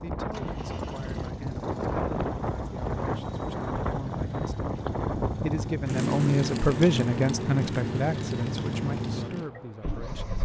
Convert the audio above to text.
The intelligence acquired by androids modifies the operations which can be performed against them. It is given them only as a provision against unexpected accidents which might disturb these operations.